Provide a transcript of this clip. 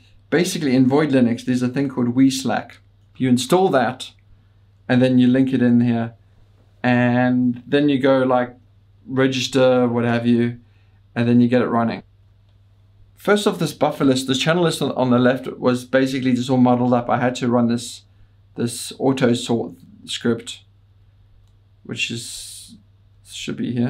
Basically in Void Linux, there's a thing called WeSlack. You install that and then you link it in here. And then you go like register, what have you, and then you get it running. First off, this buffer list, the channel list on the left was basically just all muddled up. I had to run this auto sort script, which should be here.